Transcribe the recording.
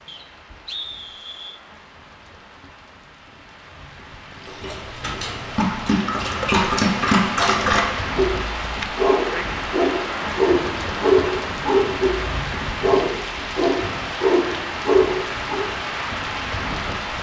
(no speech)